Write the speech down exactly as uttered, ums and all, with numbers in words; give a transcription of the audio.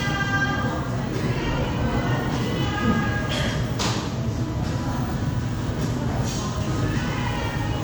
(no speech)